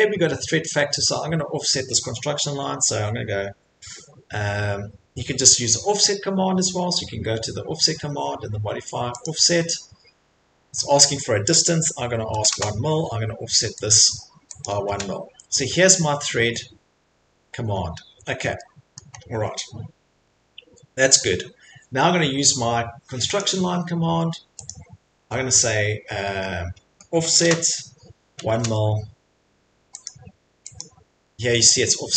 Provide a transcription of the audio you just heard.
Here we got a thread factor, so I'm going to offset this construction line. So I'm going to go, you can just use the offset command as well. So you can go to the offset command and the modify offset. It's asking for a distance. I'm going to ask 1 mil. I'm going to offset this by 1 mil. So here's my thread command. Okay, all right. That's good. Now I'm going to use my construction line command. I'm going to say offset 1 mil. Here you see it's